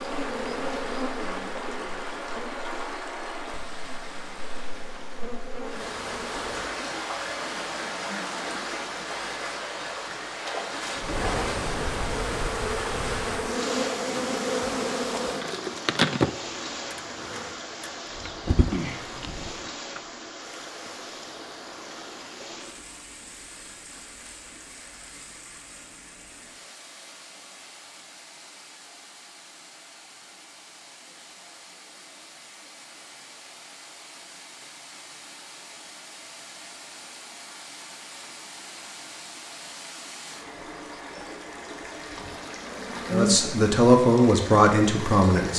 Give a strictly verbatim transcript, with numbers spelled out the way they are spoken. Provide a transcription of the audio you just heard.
The telephone was brought into prominence.